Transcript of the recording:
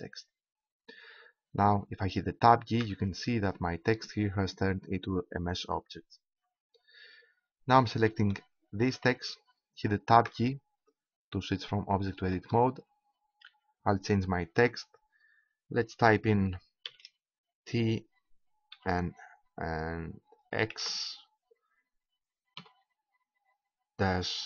text. Now if I hit the tab key, you can see that my text here has turned into a mesh object. Now I'm selecting this text, hit the tab key to switch from object to edit mode. I'll change my text. Let's type in T and X dash